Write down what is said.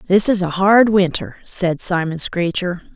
"This is a hard winter," said Simon Screecher.